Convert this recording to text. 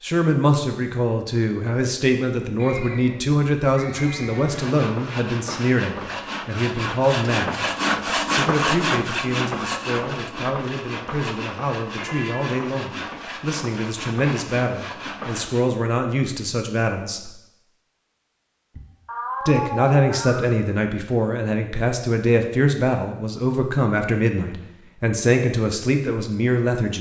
Sherman must have recalled, too, how his statement that the North would need 200,000 troops in the West alone had been sneered at, and he had been called mad. He could appreciate the feelings of the squirrel, which probably had been imprisoned in a hollow of the tree all day long, listening to this tremendous battle, and squirrels were not used to such battles. Dick, not having slept any the night before and having passed through a day of fierce battle, was overcome after midnight, and sank into a sleep that was mere lethargy.